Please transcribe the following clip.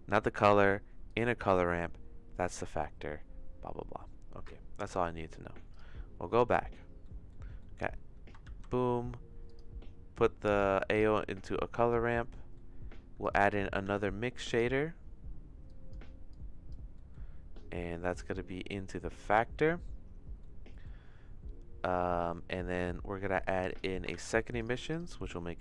not the color, in a color ramp, that's the factor, blah blah blah. Okay, that's all I need to know. We'll go back. Okay, boom, put the AO into a color ramp. We'll add in another mix shader, and that's going to be into the factor. And then we're going to add in a second emissions, which will make